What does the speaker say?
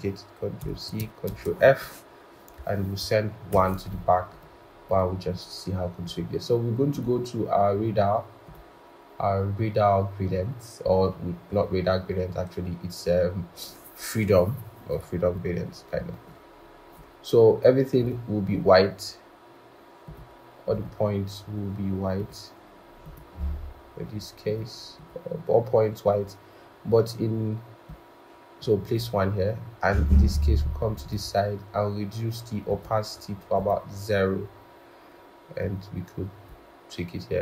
hit Ctrl C, Ctrl F, and we'll send one to the back while we just see how to configure this. So we're going to go to our radar gradients, or not radar gradients, actually it's freedom gradients kind of. So everything will be white, all the points will be white in this case, all points white, but so place one here, and in this case we'll come to this side and reduce the opacity to about 0, and we could tweak it here.